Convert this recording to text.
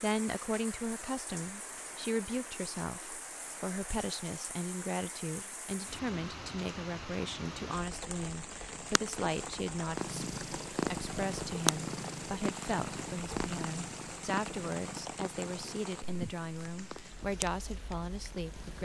Then, according to her custom, she rebuked herself for her pettishness and ingratitude, and determined to make a reparation to honest William for the slight she had not expressed to him, but had felt for his piano. Afterwards, as they were seated in the drawing-room, where Jos had fallen asleep with